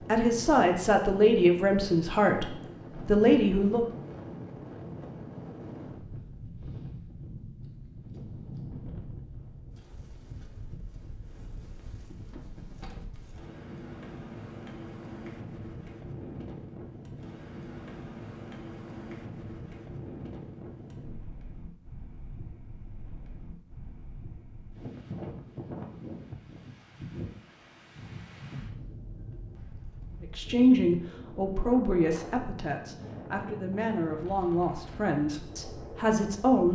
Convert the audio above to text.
At his side sat the lady of Remsen's heart, the lady who looked. Exchanging opprobrious epithets after the manner of long-lost friends, has its own